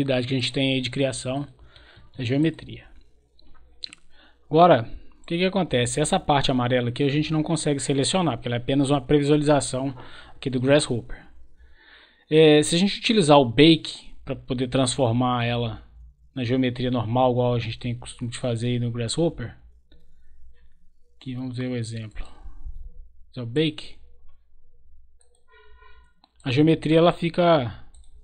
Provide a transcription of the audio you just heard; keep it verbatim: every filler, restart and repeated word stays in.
que a gente tem aí de criação da geometria. Agora, o que que acontece? Essa parte amarela aqui a gente não consegue selecionar, porque ela é apenas uma previsualização aqui do Grasshopper. É, se a gente utilizar o Bake para poder transformar ela na geometria normal, igual a gente tem costume de fazer aí no Grasshopper, aqui vamos ver o exemplo. É o Bake. A geometria ela fica